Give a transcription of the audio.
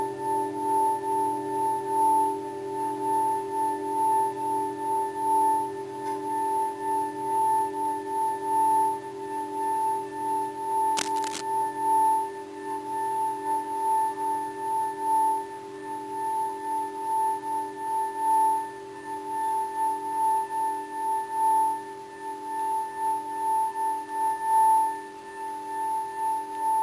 (no speech)